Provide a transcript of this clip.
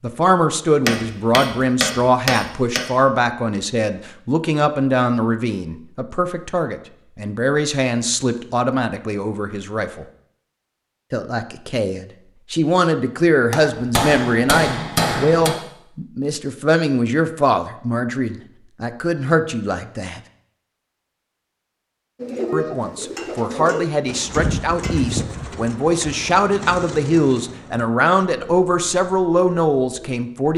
The farmer stood with his broad-brimmed straw hat pushed far back on his head, looking up and down the ravine, a perfect target, and Barry's hand slipped automatically over his rifle. Felt like a cad. She wanted to clear her husband's memory, and well, Mr. Fleming was your father, Marjorie. I couldn't hurt you like that. At once, for hardly had he stretched out east when voices shouted out of the hills, and around and over several low knolls came 40